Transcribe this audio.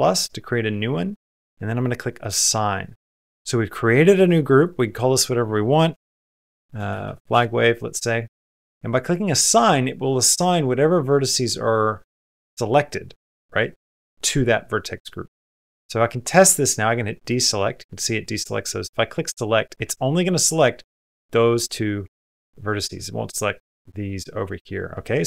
plus to create a new one. And then I'm going to click assign. So we've created a new group. We can call this whatever we want. Flag wave, let's say. And by clicking assign, it will assign whatever vertices are selected, right, to that vertex group. So I can test this now. I can hit deselect. You can see it deselects those. If I click select, it's only going to select those two vertices. It won't select these over here. Okay,